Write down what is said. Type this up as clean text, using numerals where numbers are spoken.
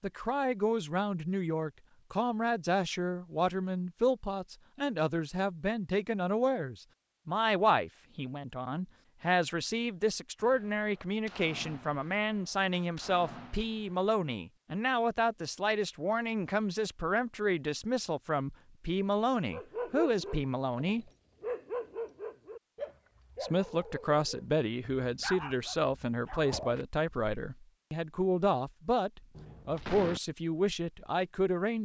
The cry goes round New York, Comrades Asher, Waterman, Philpotts, and others have been taken unawares. "My wife," he went on, "has received this extraordinary communication from a man signing himself P. Maloney, and now without the slightest warning comes this peremptory dismissal from P. Maloney. Who is P. Maloney?" Smith looked across at Betty, who had seated herself in her place by the typewriter. He had cooled off, but, "Of course, if you wish it, I could arrange